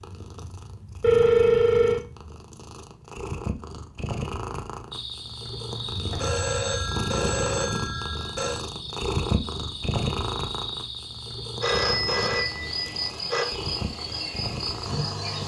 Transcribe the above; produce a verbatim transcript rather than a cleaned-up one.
(no speech)